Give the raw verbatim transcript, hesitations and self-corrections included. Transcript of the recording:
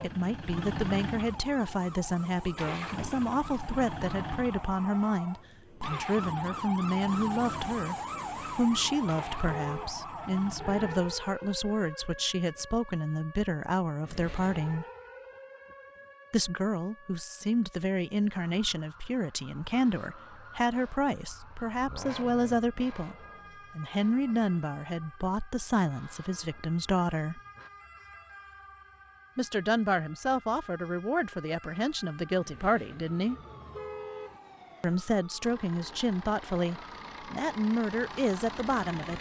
It might be that the banker had terrified this unhappy girl by some awful threat that had preyed upon her mind, and driven her from the man who loved her, whom she loved perhaps, in spite of those heartless words which she had spoken in the bitter hour of their parting. This girl, who seemed the very incarnation of purity and candor, had her price, perhaps as well as other people, and Henry Dunbar had bought the silence of his victim's daughter. Mister Dunbar himself offered a reward for the apprehension of the guilty party, didn't he? Said, stroking his chin thoughtfully, "That murder is at the bottom of it.